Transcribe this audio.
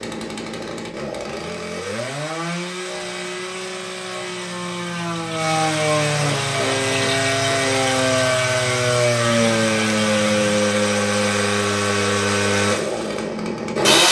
(no speech)